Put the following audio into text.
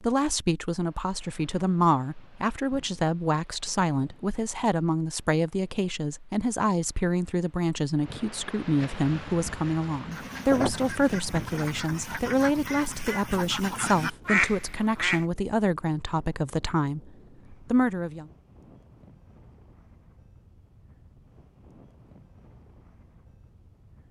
The last speech was an apostrophe to the Mar, after which Zeb waxed silent, with his head among the spray of the acacias, and his eyes peering through the branches in acute scrutiny of him who was coming along. There were still further speculations that related less to the apparition itself than to its connection with the other grand topic of the time, the murder of young.